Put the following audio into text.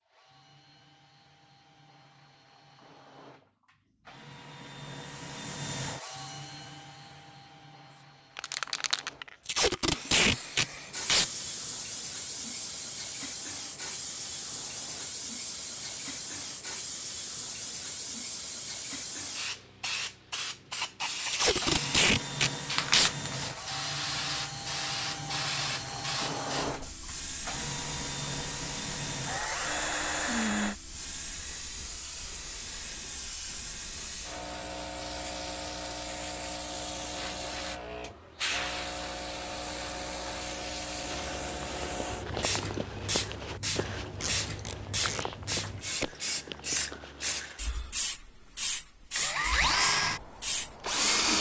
(no speech)